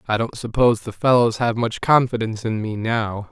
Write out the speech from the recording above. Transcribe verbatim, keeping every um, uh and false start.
I don't suppose the fellows have much confidence in me now.